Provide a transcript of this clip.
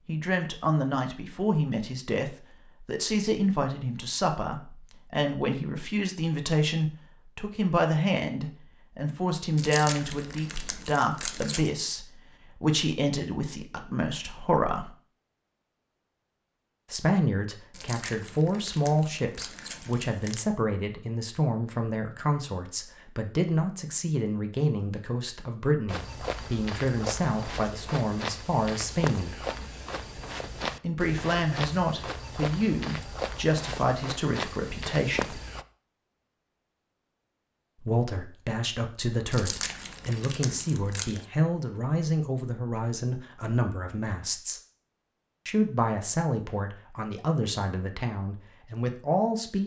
He dreamt on the night before he met his death that Caesar invited him to supper, and when he refused the invitation, took him by the hand and forced him down into a deep dark abyss, which he entered with the utmost horror. The Spaniards captured 4 small ships which had been separated in the storm from their consorts, but did not succeed in regaining the coast of Brittany, being driven south by the storm as far as Spain. In brief, Lamb has not, for you, justified his terrific reputation. Walter dashed up to the turret, and looking seaward beheld rising over the horizon a number of masts. Issued by a sally port on the other side of the town, and with all speed